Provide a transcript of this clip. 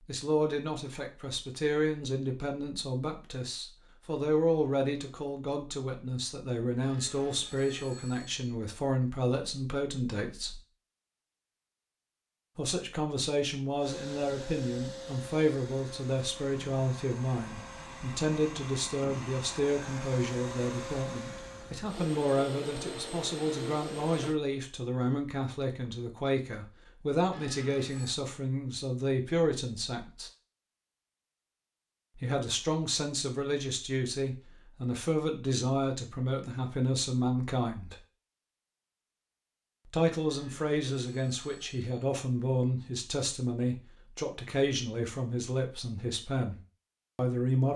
This law did not affect Presbyterians, Independents or Baptists, for they were all ready to call God to witness that they renounced all spiritual connection with foreign prelates and potentates. For such conversation was, in their opinion, unfavourable to their spirituality of mind, and tended to disturb the austere composure of their deportment. It happened, moreover, that it was possible to grant large relief to the Roman Catholic and to the Quaker, without mitigating the sufferings of the Puritan sects. He had a strong sense of religious duty and a fervent desire to promote the happiness of mankind. Titles and phrases against which he had often borne his testimony dropped occasionally from his lips and his pen. By the